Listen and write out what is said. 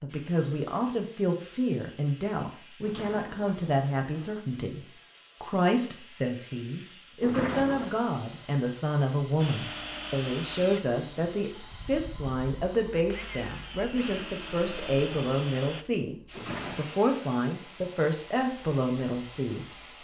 But because we often feel fear and doubt, we cannot come to that happy certainty. Christ, says he, is the Son of God and the son of a woman. A shows us that the fifth line of the bass staff represents the first A below middle C, the fourth line the first F below middle C,